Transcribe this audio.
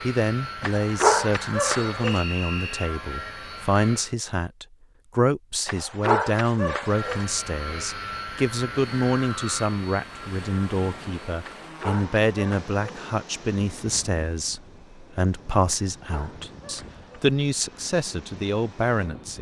He then lays certain silver money on the table, finds his hat, gropes his way down the broken stairs, gives a good morning to some rat-ridden doorkeeper in bed in a black hutch beneath the stairs, and passes out. The new successor to the old baronetcy